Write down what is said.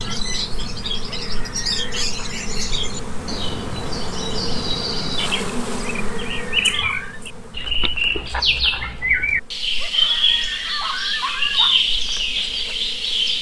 (no speech)